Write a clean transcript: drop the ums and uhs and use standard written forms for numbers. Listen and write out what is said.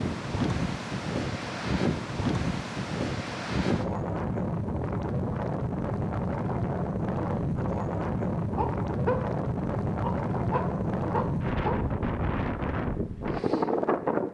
(no speech)